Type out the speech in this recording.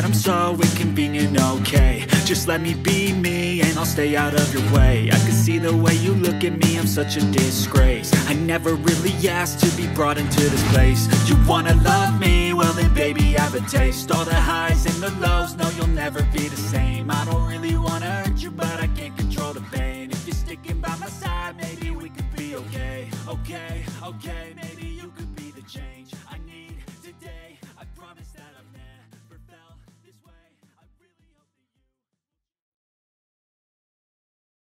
I'm so inconvenient, okay. Just let me be me and I'll stay out of your way. I can see the way you look at me, I'm such a disgrace. I never really asked to be brought into this place. You wanna love me? Well then baby, have a taste. All the highs and the lows, no you'll never be the same. I don't really wanna hurt you, but I can't control the pain. If you're sticking by my side, maybe we could be okay. Okay, okay, maybe you could be the change I need today. I promise that I've never felt this way.